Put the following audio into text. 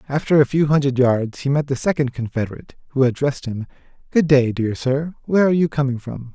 After a few hundred yards, he met the second Confederate, who addressed him, "Good day, dear sir. Where are you coming from?"